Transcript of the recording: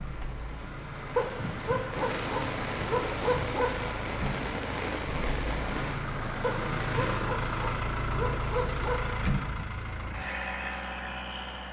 (no speech)